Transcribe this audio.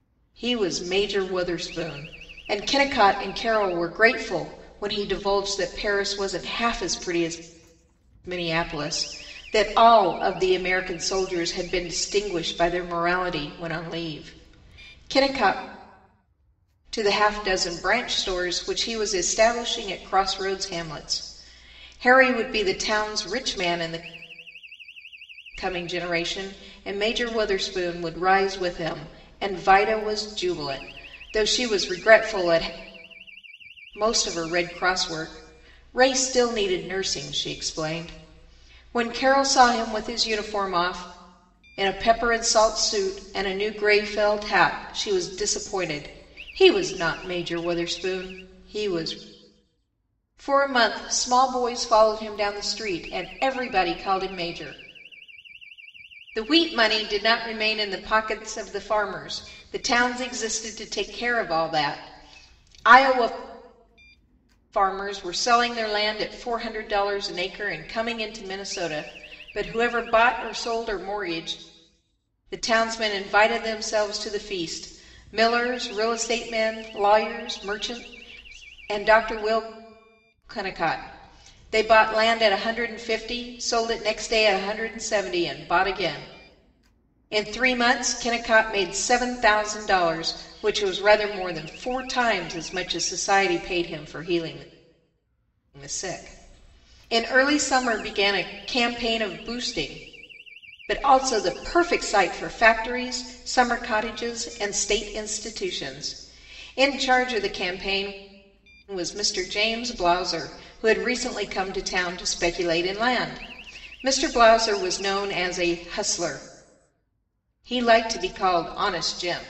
He was Major Wutherspoon, and Kennicott and Carol were grateful when he divulged that Paris wasn't half as pretty as Minneapolis, that all of the American soldiers had been distinguished by their morality when on leave. Kennicott to the half-dozen branch stores which he was establishing at crossroads hamlets. Harry would be the town's rich man in the coming generation, and Major Wutherspoon would rise with him, and Vida was jubilant, though she was regretful at most of her Red Cross work. Ray still needed nursing, she explained. When Carol saw him with his uniform off, in a pepper and salt suit and a new gray felt hat, she was disappointed. He was not Major Wutherspoon. He was... For a month, small boys followed him down the street, and everybody called him Major. The wheat money did not remain in the pockets of the farmers. The towns existed to take care of all that. Iowa farmers were selling their land at $400 an acre and coming into Minnesota, but whoever bought or sold or mortgaged, the townsmen invited themselves to the feast. Millers, real estate men, lawyers, merchants, and Dr. Will Kennicott. They bought land at $150, sold it next day at $170, and bought again. In 3 months, Kennicott made $7,000, which was rather more than 4 times as much as society paid him for healing the sick. In early summer began a campaign of boosting, but also the perfect site for factories, summer cottages, and state institutions. In charge of the campaign was Mr. James Blauser, who had recently come to town to speculate in land. Mr. Blauser was known as a hustler. He liked to be called Honest Jim.